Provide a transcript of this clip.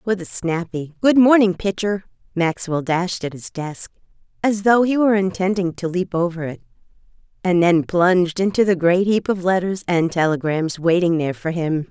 With a snappy, "Good morning, pitcher," Maxwell dashed at his desk, as though he were intending to leap over it, and then plunged into the great heap of letters and telegrams waiting there for him.